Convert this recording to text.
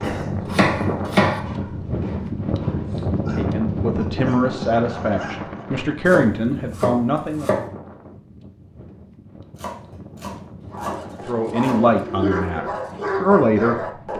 And with a timorous satisfaction. Mr. Carrington had found nothing to throw any light on the matter. Or later,